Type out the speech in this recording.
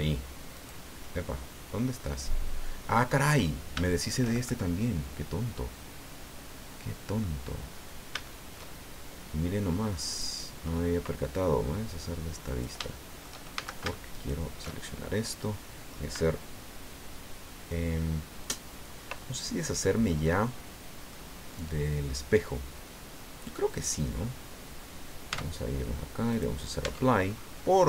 Ahí. Epa, ¿dónde estás? ¡Ah, caray! Me deshice de este también. ¡Qué tonto! ¡Qué tonto! Miren nomás. No me había percatado. Voy a deshacer de esta vista. Porque quiero seleccionar esto. Voy a hacer... no sé si deshacerme ya del espejo. Yo creo que sí, ¿no? Vamos a irnos acá y le vamos a hacer apply.